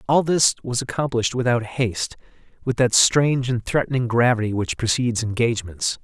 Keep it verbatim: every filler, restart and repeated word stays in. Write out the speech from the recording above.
All this was accomplished without haste, with that strange and threatening gravity which precedes engagements.